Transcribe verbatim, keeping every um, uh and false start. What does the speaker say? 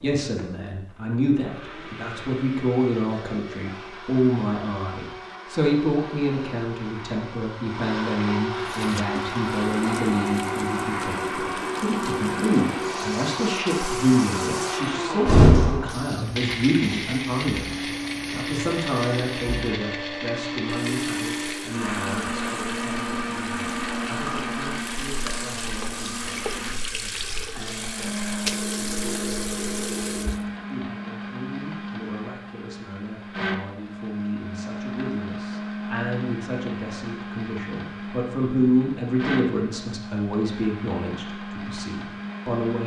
Yes, sir, man, I knew that. That's what we call in our country, all my eye. So he brought me an account of the temper he found therein, in that he thoroughly believed he would be faithful. But it didn't move, and as the ship drew near, she saw the cloud was really an island. After some time I came thither, dressed in my new coat, and now in such a desolate condition, but from whom every deliverance must always be acknowledged to proceed. On a way